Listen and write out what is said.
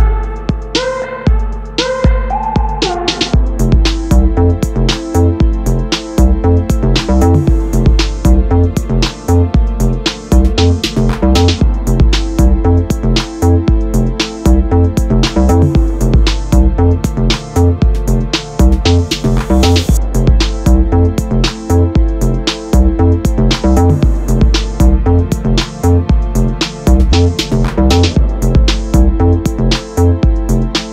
(no speech)